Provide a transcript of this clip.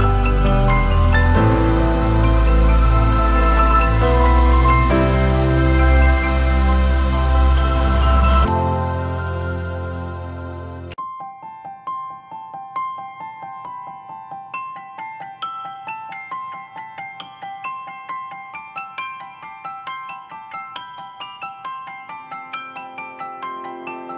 (no speech)